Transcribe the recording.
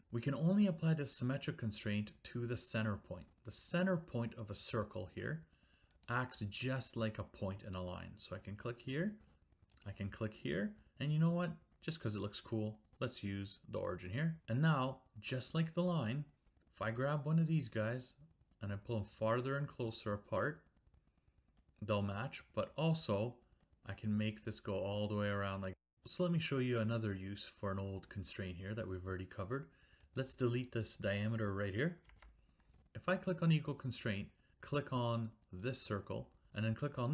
We can only apply the symmetric constraint to the center point. The center point of a circle here acts just like a point in a line. So I can click here, I can click here, and you know what? Just because it looks cool, let's use the origin here. And now, just like the line, if I grab one of these guys and I pull them farther and closer apart, they'll match, but also I can make this go all the way around like. So let me show you another use for an old constraint here that we've already covered. Let's delete this diameter right here. If I click on equal constraint, click on this circle, and then click on